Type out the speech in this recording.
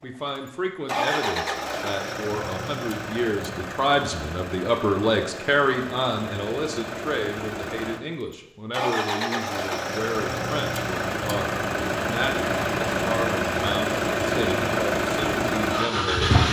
We find frequent evidence that for 100 years the tribesmen of the Upper Lakes carried on an illicit trade with the hated English. Whenever the usually wary French were taught magic as far as the mouth of the city,